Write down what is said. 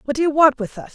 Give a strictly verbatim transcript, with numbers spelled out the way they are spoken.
What do you want with us?